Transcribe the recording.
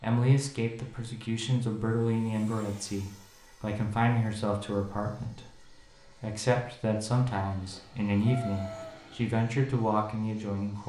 Emily escaped the persecutions of Bertolini and Barezzi by confining herself to her apartment, except that sometimes, in an evening, she ventured to walk in the adjoining court.